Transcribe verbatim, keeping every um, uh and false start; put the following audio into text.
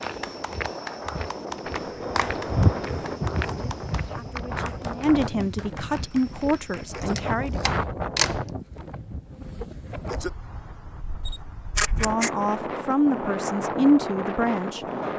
After which he commanded him to be cut in quarters and carried drawn off from the persons into the branch,